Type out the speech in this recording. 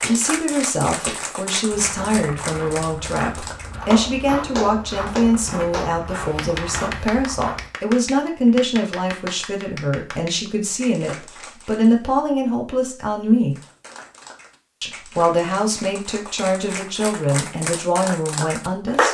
She seated herself, for she was tired from the long tramp, and she began to walk gently and smooth out the folds of her silk parasol. It was not a condition of life which fitted her, and she could see in it but an appalling and hopeless ennui. While the housemaid took charge of the children and the drawing room went undusted,